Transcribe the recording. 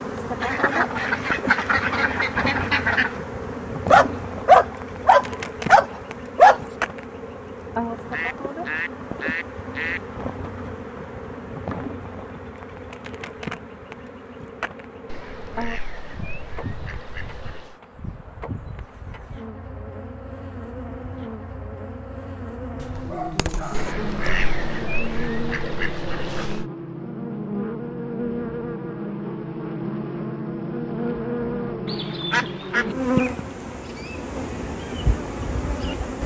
(no speech)